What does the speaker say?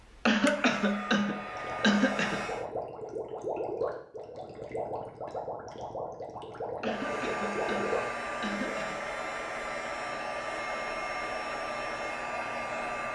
(no speech)